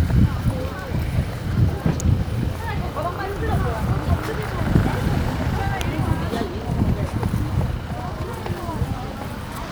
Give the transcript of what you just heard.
(no speech)